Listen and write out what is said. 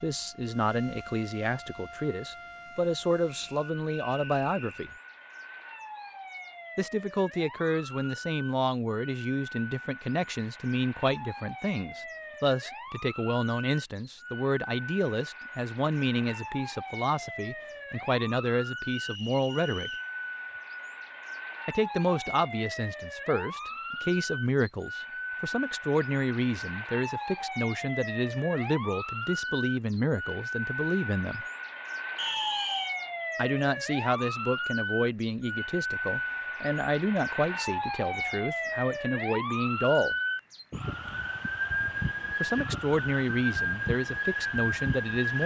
This is not an ecclesiastical treatise, but a sort of slovenly autobiography. This difficulty occurs when the same long word is used in different connections to mean quite different things. Thus, to take a well-known instance, the word idealist has one meaning as a piece of philosophy and quite another as a piece of moral rhetoric. I take the most obvious instance first, the case of miracles. For some extraordinary reason, there is a fixed notion that it is more liberal to disbelieve in miracles than to believe in them. I do not see how this book can avoid being egotistical, and I do not quite see, to tell the truth, how it can avoid being dull. For some extraordinary reason, there is a fixed notion that it is more